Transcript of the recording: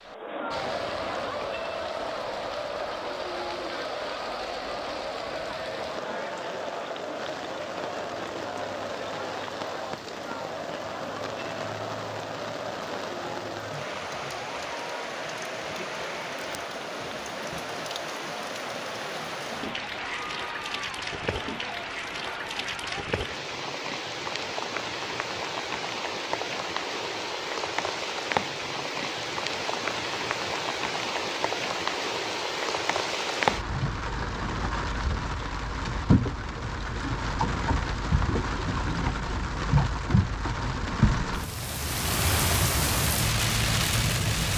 (no speech)